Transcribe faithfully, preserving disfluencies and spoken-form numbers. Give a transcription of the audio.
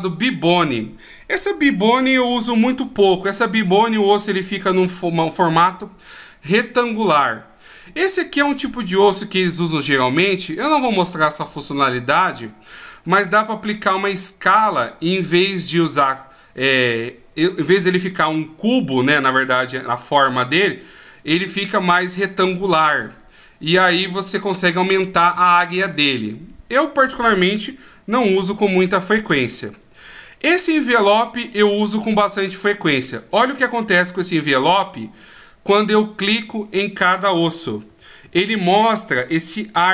Bibone. Essa bibone eu uso muito pouco. Essa bibone, o osso ele fica num formato retangular. Esse aqui é um tipo de osso que eles usam geralmente. Eu não vou mostrar essa funcionalidade, mas dá para aplicar uma escala em vez de usar, é, em vez de ele ficar um cubo, né, na verdade, a forma dele, ele fica mais retangular. E aí você consegue aumentar a área dele. Eu particularmente não uso com muita frequência. Esse envelope eu uso com bastante frequência. Olha o que acontece com esse envelope quando eu clico em cada osso. Ele mostra esse ar